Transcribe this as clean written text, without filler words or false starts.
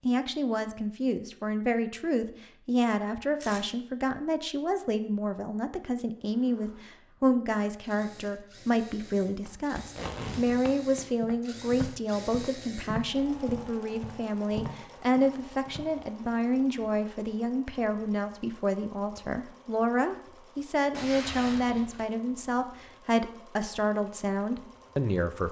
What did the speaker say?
He actually was confused, for in very truth he had, after a fashion, forgotten that she was Lady Morville, not the cousin Amy with whom Guy's character might be freely discussed. Mary was feeling a great deal both of compassion for the bereaved family and of affectionate, admiring joy for the young pair who knelt before the altar. "Laura?" he said, in a tone that, in spite of himself, had a startled sound. "Near for